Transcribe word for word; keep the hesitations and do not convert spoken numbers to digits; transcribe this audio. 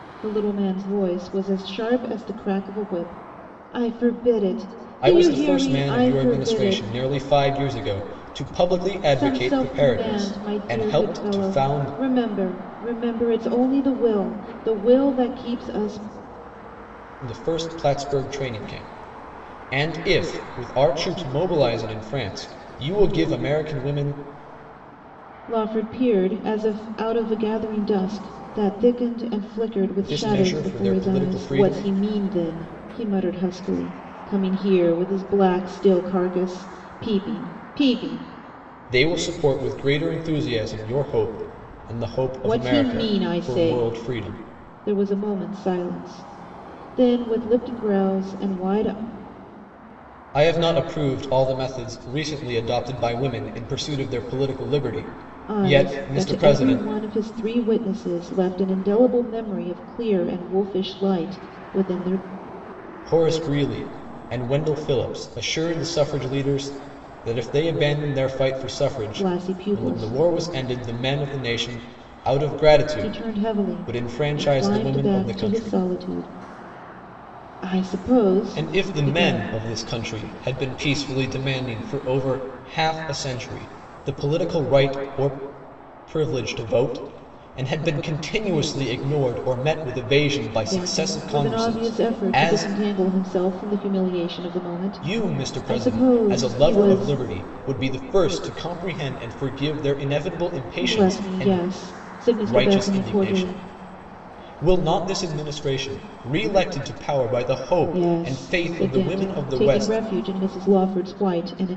The little man's voice was as sharp as the crack of a whip. I forbid it. I was the first man of your administration nearly five years ago to publicly advocate preparedness and helped to found... Remember, remember, it's only the will, the will that keeps us... the first Plattsburgh training camp. And if, with our troops mobilizing in France, you will give American women... Lawford peered, as if out of the gathering dusk, that thickened and flickered with shadows before his eyes. What's he mean, then? He muttered huskily, coming here with his black, still carcass, peeping, peeping. They will support with greater enthusiasm your hope, and the hope of What's America he mean, I for say? world freedom. There was a moment's silence. Then, with lifted brows and wide eyes... I have not approved all the methods recently adopted by women in pursuit of their political liberty. I, Yet, Mister President... every one of his three witnesses left an indelible memory of clear and wolfish light within their... Horace Greeley and Wendell Phillips assured the suffrage leaders that if they abandoned their fight for suffrage, and when the war was ended, the men of the nation, out of gratitude, heavily, would enfranchise the women of the country. Solitude. I suppose... And if the men of this country had been peacefully demanding for over half a century the political right or privilege to vote, and had been continuously ignored or met with evasion by successive Congresses, with an obvious effort as to disentangle himself from the humiliation of the moment, you, Mister President, as a lover of liberty, would be the first to comprehend and forgive their inevitable impatience and yes, righteous indignation. Will not this administration, re-elected to power by the hope yes, and faith of the women of the West, refuge in Missus Lawford's white and